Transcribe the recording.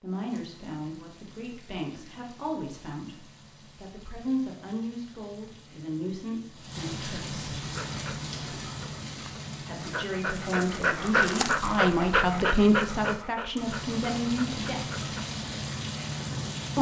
The miners found what the Greek banks have always found, that the presence of unused gold is a nuisance and a curse. Had the jury performed their duty, I might have the painful satisfaction of condemning you to death.